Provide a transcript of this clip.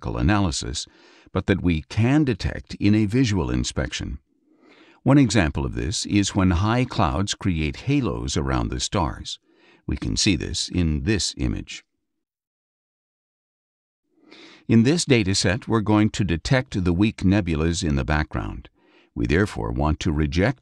optical analysis, but that we can detect in a visual inspection. One example of this is when high clouds create halos around the stars. We can see this in this image. In this dataset, we're going to detect the weak nebulas in the background. We therefore want to reject